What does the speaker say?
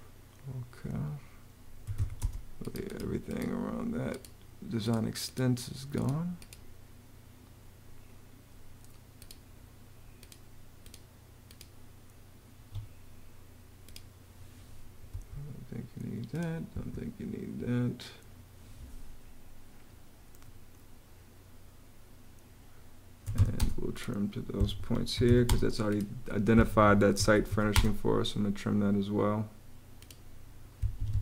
Okay. Really everything around that design extents is gone. I don't think you need that. Don't think you need that. And we'll trim to those points here because that's already identified that site furnishing for us. I'm going to trim that as well.